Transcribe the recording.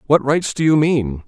What rights do you mean?